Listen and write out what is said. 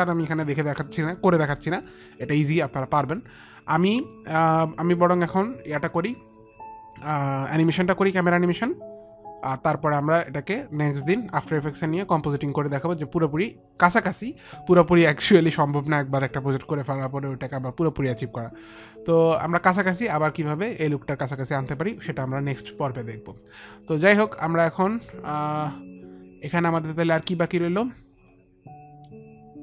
আমি এখানে দেখে দেখাচ্ছি না, করে দেখাচ্ছি না, এটা ইজি, আপনারা পারবেন। আমি বরং এখন এটা করি, অ্যানিমেশনটা করি, ক্যামেরা অ্যানিমেশন, আর তারপরে আমরা এটাকে নেক্সট দিন আফটার এফেক্টসে নিয়ে কম্পোজিটিং করে দেখাবো যে পুরোপুরি কাছাকাছি, পুরোপুরি অ্যাকচুয়ালি সম্ভব না একবার একটা প্রজেক্ট করে ফেলার পরে ওটাকে আবার পুরোপুরি অ্যাচিভ করা। তো আমরা কাছাকাছি আবার কীভাবে এই লুকটার কাছাকাছি আনতে পারি সেটা আমরা নেক্সট পর্বে দেখব। তো যাই হোক, আমরা এখন এখানে আমাদের তাহলে আর কি বাকি রইল,